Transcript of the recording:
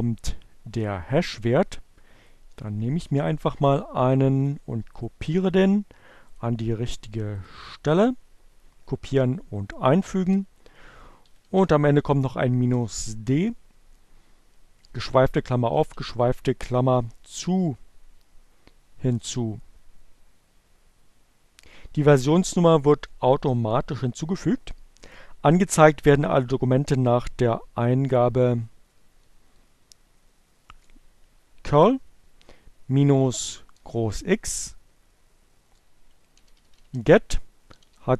kommt der Hash-Wert. Dann nehme ich mir einfach mal einen und kopiere den an die richtige Stelle. Kopieren und einfügen. Und am Ende kommt noch ein -d. Geschweifte Klammer auf, geschweifte Klammer zu hinzu. Die Versionsnummer wird automatisch hinzugefügt. Angezeigt werden alle Dokumente nach der Eingabe curl -X get